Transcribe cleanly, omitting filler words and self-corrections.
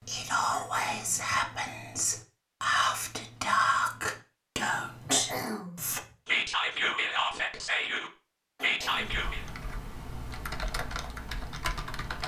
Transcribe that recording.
It always happens after dark. Don't move. Anytime you will affect you. Anytime you will.